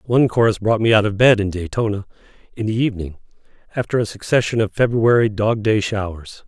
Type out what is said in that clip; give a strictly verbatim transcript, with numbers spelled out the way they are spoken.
One chorus brought me out of bed in Daytona in the evening, after a succession of February dog day showers.